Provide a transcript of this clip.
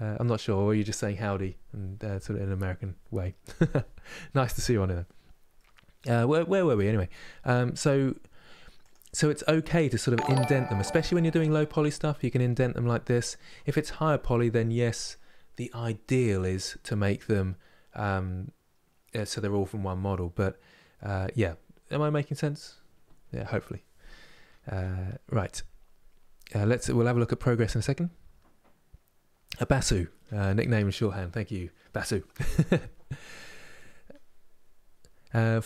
I'm not sure, or you're just saying howdy and sort of in an American way. Nice to see you on it then. Where were we anyway? So it's okay to sort of indent them, especially when you're doing low poly stuff. You can indent them like this. If it's higher poly, then yes, the ideal is to make them so they're all from one model. But yeah, am I making sense? Yeah, hopefully. Right. We'll have a look at progress in a second. Basu, nickname in shorthand. Thank you, Basu.